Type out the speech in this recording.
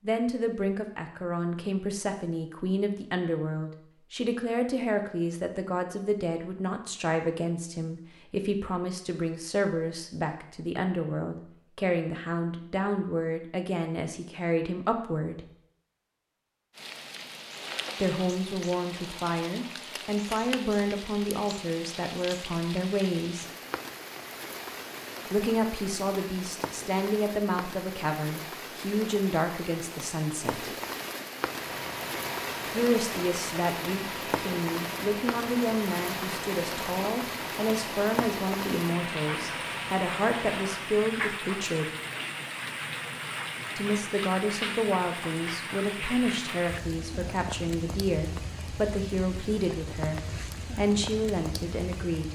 Then to the brink of Acheron came Persephone, queen of the underworld. She declared to Heracles that the gods of the dead would not strive against him if he promised to bring Cerberus back to the underworld, carrying the hound downward again as he carried him upward. Their homes were warmed with fire, and fire burned upon the altars that were upon their ways. Looking up, he saw the beast standing at the mouth of a cavern, huge and dark against the sunset. Eurystheus, that Greek king, looking on the young man who stood as tall and as firm as one of the immortals, had a heart that was filled with hatred. To miss the goddess of the wild things would have punished Heracles for capturing the deer, but the hero pleaded with her, and she relented and agreed.